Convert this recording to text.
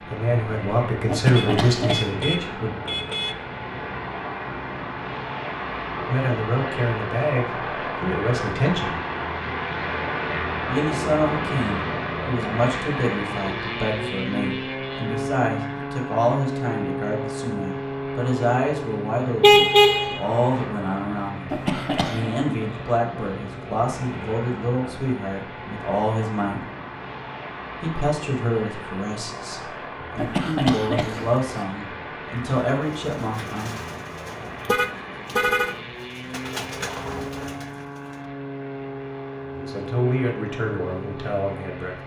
The man who had walked a considerable distance in a ditch would met on the road carrying the bag, he would arrest attention. Being the son of a king, he was much too dignified to beg for a mate, and besides, it took all his time to guard the sumac, but his eyes were wide open to all that went on around him, and he envied the blackbird, his glossy, devoted little sweetheart, with all his might. He pestered her with caresses, and cooed her with his love song, until every chipmunk on So until we had returned to our hotel and had breakfast.